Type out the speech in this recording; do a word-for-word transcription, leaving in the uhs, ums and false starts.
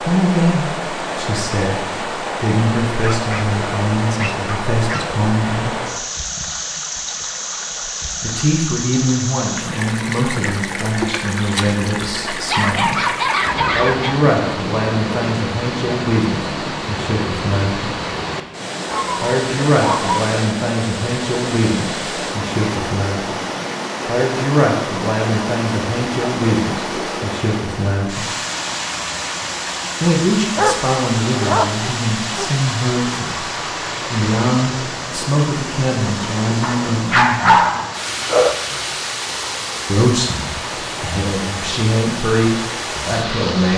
Come again, she said, digging her fist into her bones until her face was combed. The teeth were even white, and most of them flashed in her red lips smiled. Oh, right, the land things that hates old Beaver, he shook his mouth. Heard you right, the land things that hates old Beaver, he shook his mouth. Heard you right, the land things that hates old Beaver, he shook his mouth. When we reached the sprawling river, we seemed heard beyond the smoke of the cabin was rising in the room. Gross. She ain't free. That killed me.